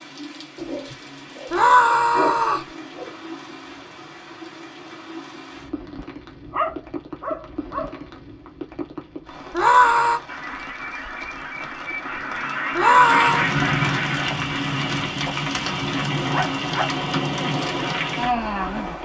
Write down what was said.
Ah! Ah!